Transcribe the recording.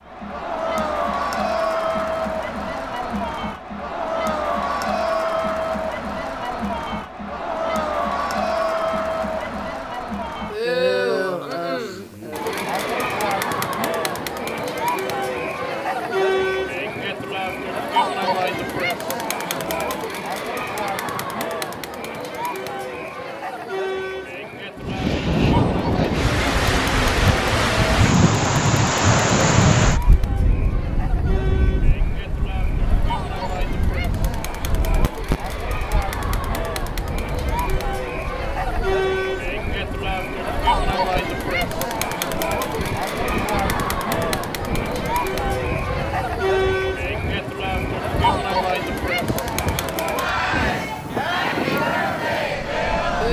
(no speech)